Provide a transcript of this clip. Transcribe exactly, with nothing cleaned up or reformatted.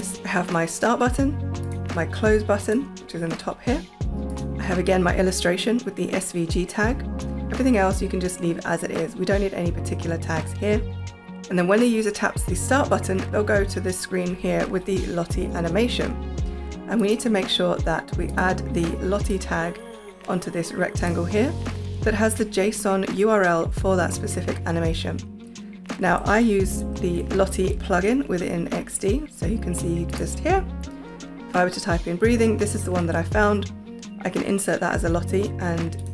I have my start button, my close button, which is in the top here. I have again my illustration with the S V G tag. Everything else you can just leave as it is. We don't need any particular tags here. And then when the user taps the start button, they'll go to this screen here with the Lottie animation. And we need to make sure that we add the Lottie tag onto this rectangle here that has the JSON U R L for that specific animation. Now I use the Lottie plugin within X D, so you can see just here. If I were to type in breathing, this is the one that I found. I can insert that as a Lottie and